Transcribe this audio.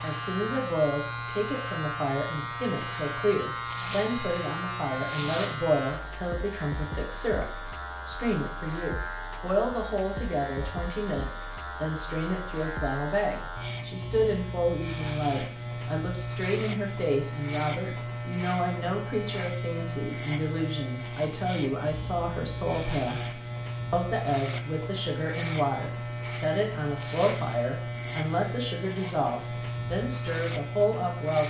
As soon as it boils, take it from the fire and skim it till clear. Then put it on the fire and let it boil till it becomes a thick syrup. Strain it for use. Boil the whole together 20 minutes, then strain it through a flannel bag. She stood in full evening light. I looked straight in her face, and Robert, you know I'm no creature of fancies and delusions. I tell you, I saw her soul pass. Boil the egg with the sugar and water. Set it on a slow fire and let the sugar dissolve. Then stir the whole up well